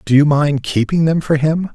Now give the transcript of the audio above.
Do you mind keeping them for him?